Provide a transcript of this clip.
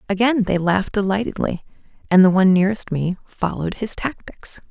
Again, they laughed delightedly, and the one nearest me followed his tactics.